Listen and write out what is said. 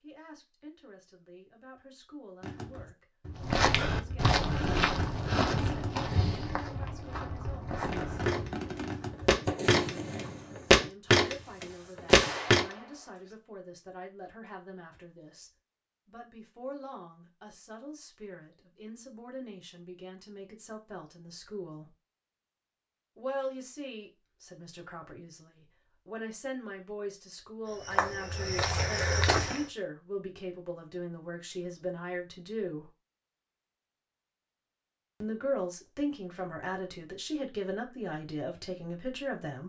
He asked interestedly about her school and her work. She was getting perhaps better his own I am tired of fighting over that, and I had decided before this that I'd let her have them after this. But before long a subtle spirit of insubordination began to make itself felt in the school. "Well, you see," said Mr. Cropper easily, "when I send my boys to school I naturally expect that the teacher will be capable of doing the work she has been hired to do." The girls, thinking from her attitude that she had given up the idea of taking a picture of them,